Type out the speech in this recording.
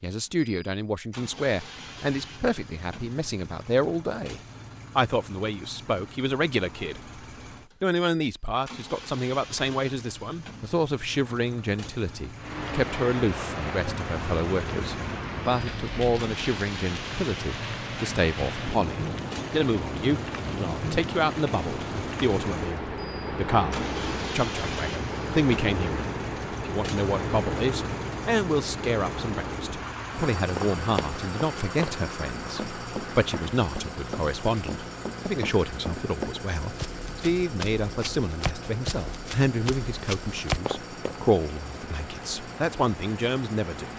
He has a studio down in Washington Square, and is perfectly happy messing about there all day. I thought from the way you spoke he was a regular kid. Know anyone in these parts who's got something about the same weight as this one? The thought of shivering gentility kept her aloof from the rest of her fellow workers, but it took more than a shivering gentility to stave off Polly. Get a move on you, and I'll take you out in the bubble. The automobile. The car. Chug-chug wagon. The thing we came here in. If you want to know what bubble is. And we'll scare up some breakfast. Polly had a warm heart and did not forget her friends. But she was not a good correspondent. Having assured himself that all was well, Steve made up a similar nest for himself, and removing his coat and shoes, crawled under the blankets. That's one thing germs never do.